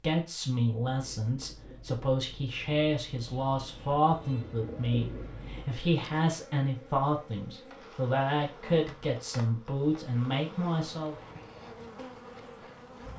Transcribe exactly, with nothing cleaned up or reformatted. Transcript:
gets me lessons. Suppose he shares his lost farthing with me. If he has any farthings, so that I could get some boots and make myself